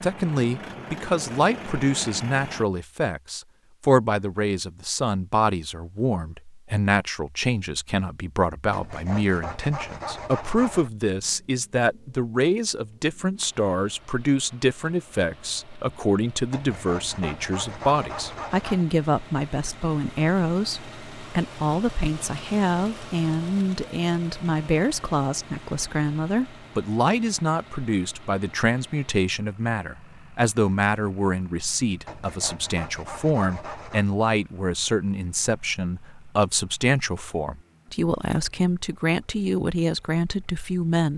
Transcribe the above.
Secondly, because light produces natural effects, for by the rays of the sun bodies are warmed, and natural changes cannot be brought about by mere intentions. A proof of this is that the rays of different stars produce different effects according to the diverse natures of bodies. I can give up my best bow and arrows, and all the paints I have, and my bear's claws necklace, grandmother. But light is not produced by the transmutation of matter, as though matter were in receipt of a substantial form, and light were a certain inception of substantial form. You will ask him to grant to you what he has granted to few men.